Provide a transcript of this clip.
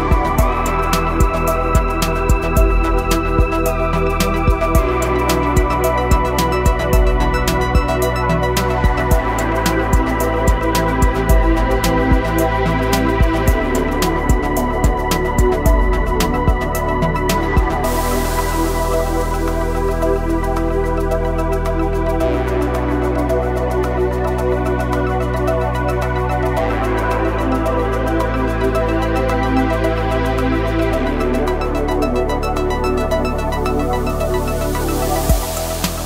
(no speech)